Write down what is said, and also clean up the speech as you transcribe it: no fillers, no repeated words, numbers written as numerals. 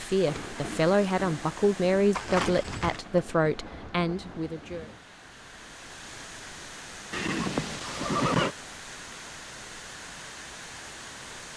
fear, the fellow had unbuckled Mary's doublet at the throat, and, with a jerk,